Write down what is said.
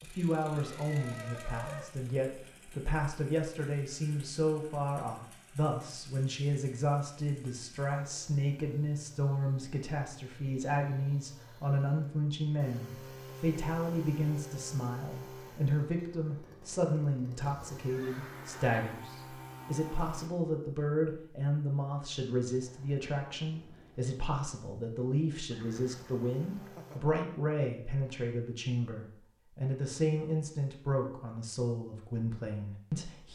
A few hours only have passed, and yet the past of yesterday seems so far off. Thus, when she is exhausted, distress, nakedness, storms, catastrophes, agonies on an unflinching man, fatality begins to smile, and her victim, suddenly intoxicated, staggers. Is it possible that the bird and the moth should resist the attraction? Is it possible that the leaf should resist the wind? A bright ray penetrated the chamber, and at the same instant broke on the soul of Gwynplaine.